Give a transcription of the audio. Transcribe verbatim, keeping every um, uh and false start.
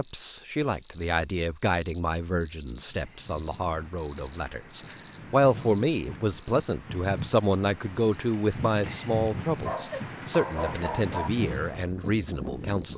Perhaps she liked the idea of guiding my virgin steps on the hard road of letters, while for me it was pleasant to have someone I could go to with my small troubles, certain of an attentive ear and reasonable counsel.